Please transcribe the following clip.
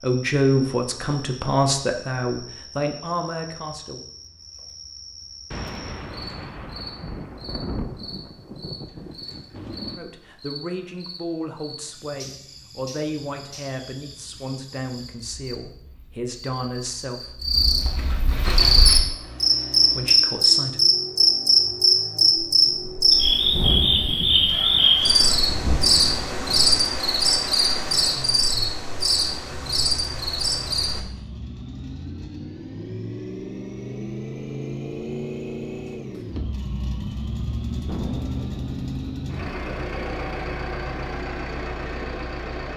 O Jove, what's come to pass that thou thine armour cast away? The raging ball holds sway, or they white hair beneath swan's down conceal. Here's Dana's self, when she caught sight of it.